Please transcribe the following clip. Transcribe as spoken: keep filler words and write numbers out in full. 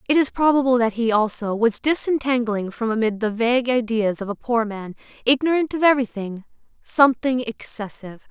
It is probable that he also was disentangling from amid the vague ideas of a poor man, ignorant of everything, something excessive,